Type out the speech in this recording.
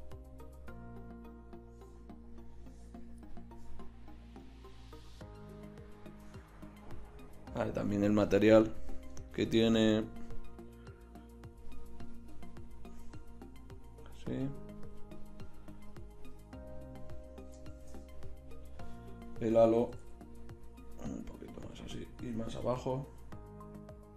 Vale, también el material que tiene. Así. El halo un poquito más así y más abajo.